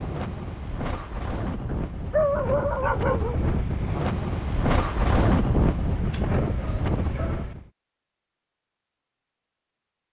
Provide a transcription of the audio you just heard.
(no speech)